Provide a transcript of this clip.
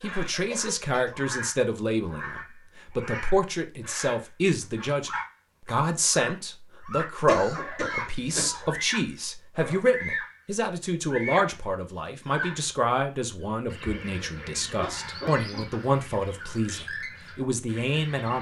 He portrays his characters instead of labeling them, but the portrait itself is the judgment. God sent the crow a piece of cheese. Have you written it? His attitude to a large part of life might be described as one of good-natured disgust, warning with the one thought of pleasing. It was the aim and